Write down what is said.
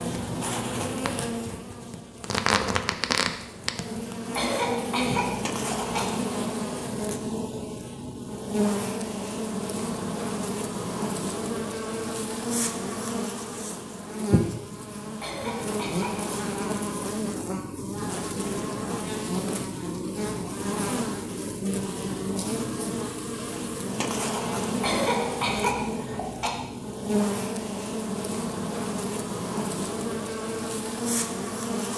(no speech)